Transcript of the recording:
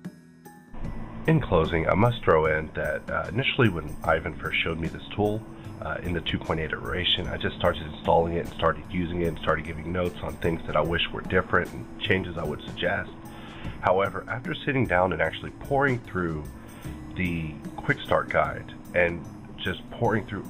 In closing, I must throw in that initially when Ivan first showed me this tool in the 2.8 iteration, I just started installing it and started using it and started giving notes on things that I wish were different and changes I would suggest. However, after sitting down and actually pouring through the quick start guide and just pouring through